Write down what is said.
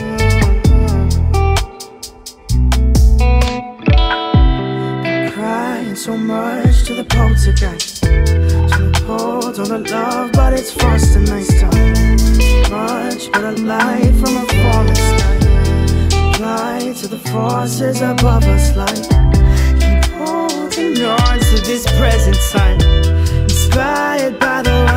So much to the poltergeist, trying to hold on to love, but it's fast and nice time. Much better light from a falling sky, apply to the forces above us like keep holding on to this present time, inspired by the